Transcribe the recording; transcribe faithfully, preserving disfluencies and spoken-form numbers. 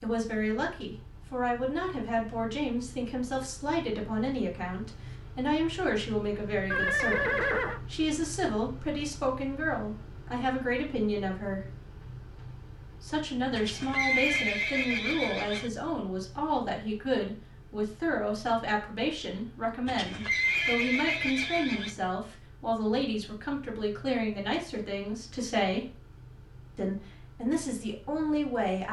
It was very lucky, for I would not have had poor James think himself slighted upon any account, and I am sure she will make a very good servant. She is a civil, pretty-spoken girl. I have a great opinion of her." Such another small basin of thin gruel as his own was all that he could, with thorough self-approbation, recommend, though he might constrain himself, while the ladies were comfortably clearing the nicer things, to say, "And, and this is the only way